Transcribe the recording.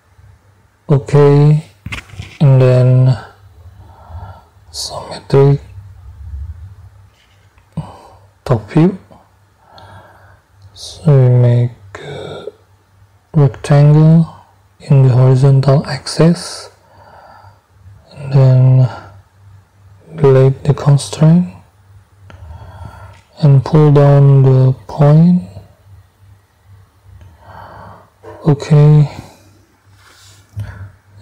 Okay, and then isometric top view. So we make a rectangle in the horizontal axis, and then delete the constraint and pull down the point. Okay,